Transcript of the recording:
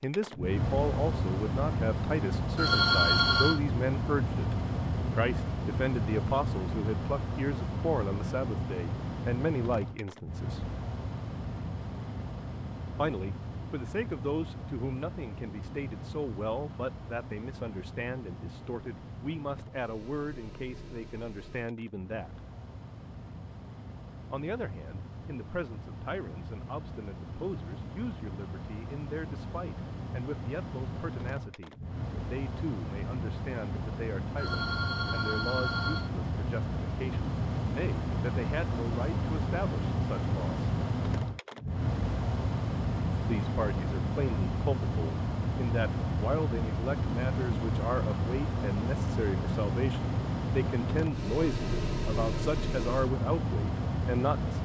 In this way Paul also would not have Titus circumcised, though these men urged it. Christ defended the apostles who had plucked ears of corn on the Sabbath day, and many like instances. Finally, for the sake of those to whom nothing can be stated so well, but that they misunderstand and distort it, we must add a word in case they can understand even that. On the other hand, in the presence of tyrants and obstinate opposers, use your liberty in their despite, and with the utmost pertinacity, that they too may understand that they are tyrants, and their laws useless for justification, nay, that they had no right to establish such laws. These parties are plainly culpable, in that, while they neglect matters which are of weight and necessary for salvation, they contend noisily about such as are without weight and not necessary.